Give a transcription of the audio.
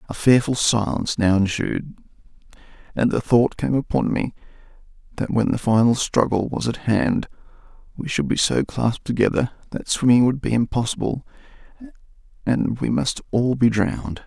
A fearful silence now ensued, and the thought came upon me that when the final struggle was at hand, we should be so clasped together that swimming would be impossible, and we must all be drowned.